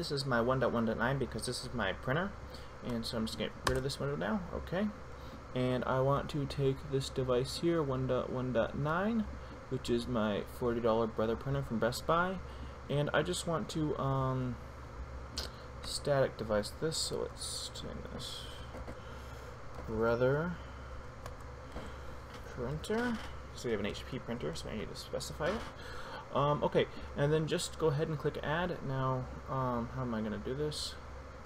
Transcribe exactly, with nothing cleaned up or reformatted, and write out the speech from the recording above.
This is my one point one point nine because this is my printer, and so I'm just going to get rid of this window now. Okay, and I want to take this device here, one point one point nine, which is my forty dollar Brother printer from Best Buy, and I just want to um, static device this, so let's take this Brother printer. So we have an H P printer, so I need to specify it. Um, okay, and then just go ahead and click add. Now, um, how am I going to do this?